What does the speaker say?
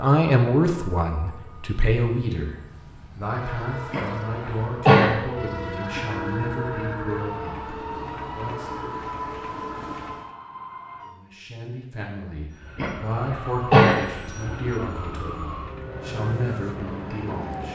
I am worth one to pay a weeder. Thy path from thy door to my holy name shall never be broken. Once in the Shandy family, thy fort gate, my dear Uncle Toby, shall never be demolished.